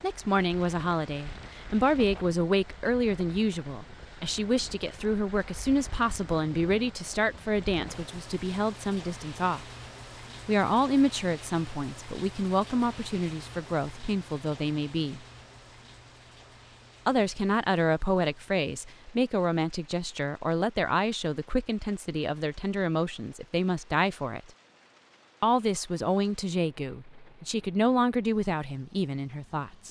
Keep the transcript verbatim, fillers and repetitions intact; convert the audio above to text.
Next morning was a holiday, and Barbier was awake earlier than usual, as she wished to get through her work as soon as possible and be ready to start for a dance which was to be held some distance off. We are all immature at some points, but we can welcome opportunities for growth, painful though they may be. Others cannot utter a poetic phrase, make a romantic gesture, or let their eyes show the quick intensity of their tender emotions if they must die for it. All this was owing to Jegu, and she could no longer do without him, even in her thoughts.